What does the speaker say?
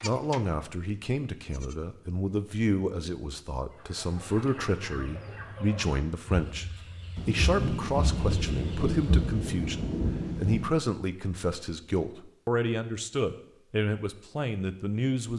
Not long after, he came to Canada, and with a view, as it was thought, to some further treachery, rejoined the French. A sharp cross-questioning put him to confusion, and he presently confessed his guilt. Already understood, and it was plain that the news was